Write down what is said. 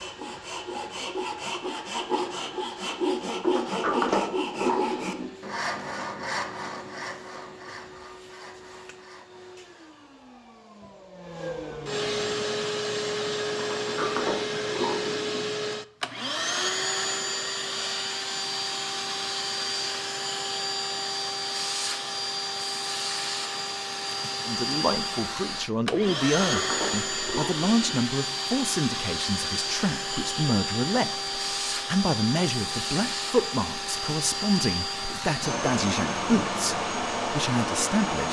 The Lightful creature on all the earth, by the large number of false indications of his track which the murderer left, and by the measure of the black footmarks corresponding with that of Daddy Jacques' boots, which I had established